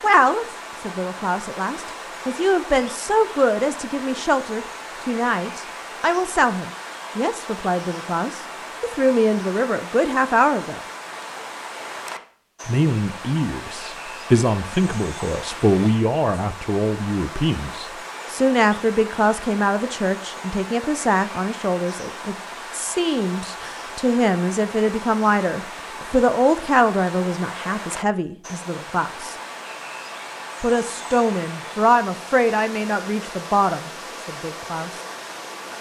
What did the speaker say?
"Well," said Little Claus at last, "as you have been so good as to give me shelter tonight, I will sell him." "Yes," replied Little Claus. "You threw me into the river a good half-hour ago." Nailing ears is unthinkable for us, for we are, after all, Europeans. Soon after, Big Claus came out of the church, and taking up the sack on his shoulders, it seemed to him as if it had become lighter, for the old cattle driver was not half as heavy as Little Claus. "Put a stone in, for I am afraid I may not reach the bottom," said Big Claus.